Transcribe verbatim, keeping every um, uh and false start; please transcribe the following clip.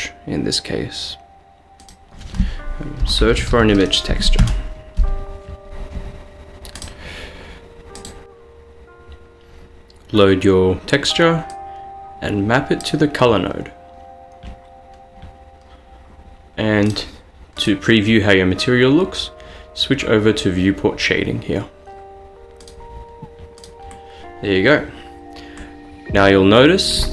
in this case. Search for an image texture. Load your texture and map it to the color node. And to preview how your material looks, switch over to viewport shading here. There you go. Now you'll notice